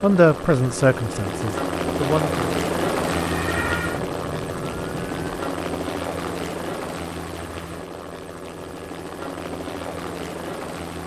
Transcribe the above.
Under present circumstances, the one...